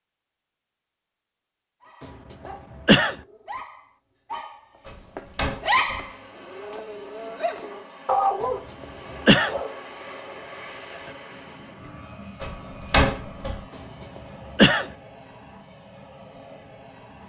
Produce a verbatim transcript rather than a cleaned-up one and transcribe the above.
(no speech)